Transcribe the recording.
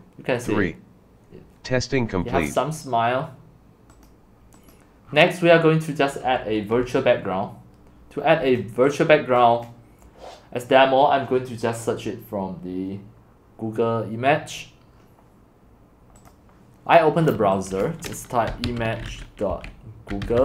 You can see 3. Testing complete. You have some smile. Next, we are going to just add a virtual background. To add a virtual background as demo, I'm going to just search it from the Google image. I open the browser, just type image.google.